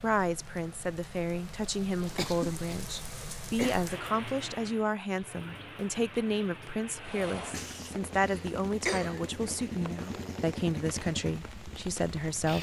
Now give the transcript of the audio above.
"Rise, Prince," said the fairy, touching him with the golden branch. "Be as accomplished as you are handsome, and take the name of Prince Peerless, since that is the only title which will suit me now that I came to this country," she said to herself.